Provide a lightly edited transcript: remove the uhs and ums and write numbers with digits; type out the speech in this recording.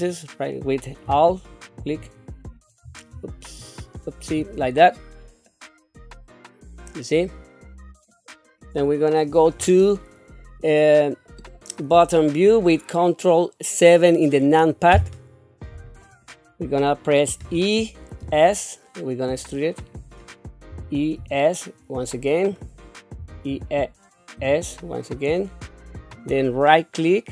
this right with Alt click, oopsie, like that. You see? Then we're gonna go to button view with Control 7 in the numpad. We're gonna press ES. We're gonna extrude it. ES once again. ES once again. Then right click